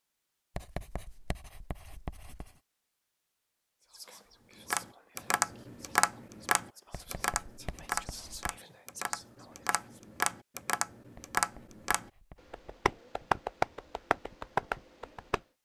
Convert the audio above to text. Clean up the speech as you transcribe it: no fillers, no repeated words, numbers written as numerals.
(no speech)